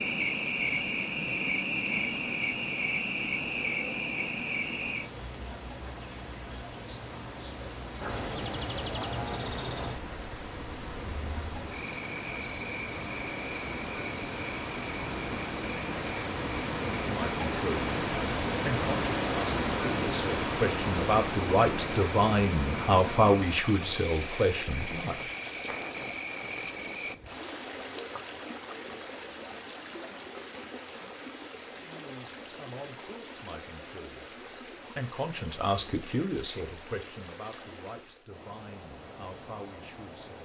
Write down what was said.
Question about the right divine, how far we should sell question. Some odd thoughts might include. And conscience ask a curious sort of question about the right divine, how far we should sell